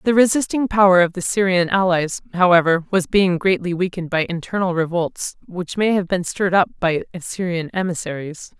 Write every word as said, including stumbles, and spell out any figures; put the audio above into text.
The resisting power of the Syrian allies, however, was being greatly weakened by internal revolts, which may have been stirred up by Assyrian emissaries.